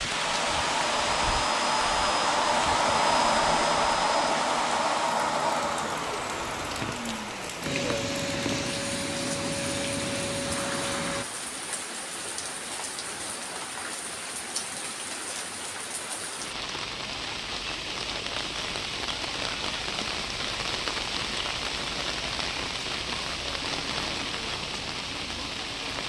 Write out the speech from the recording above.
(no speech)